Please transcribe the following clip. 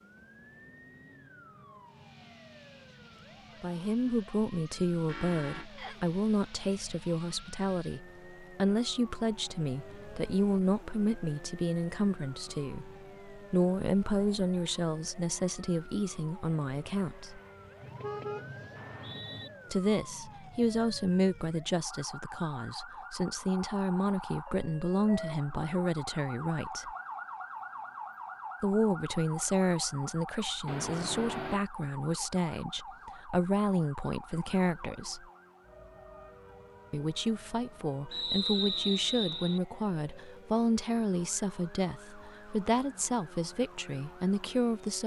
By him who brought me to your abode, I will not taste of your hospitality, unless you pledge to me that you will not permit me to be an encumbrance to you, nor impose on yourselves necessity of eating on my account. To this, he was also moved by the justice of the cause, since the entire monarchy of Britain belonged to him by hereditary right. The war between the Saracens and the Christians is a sort of background or stage, a rallying point for the characters, which you fight for and for which you should, when required, voluntarily suffer death, for that itself is victory and the cure of the soul.